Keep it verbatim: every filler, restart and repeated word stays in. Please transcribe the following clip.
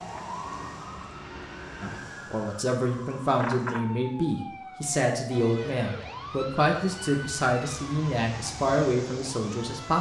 "Or whatever you confounded name may be," he said to the old man, who had quietly stood beside the sleeping man as far away from the soldiers as possible.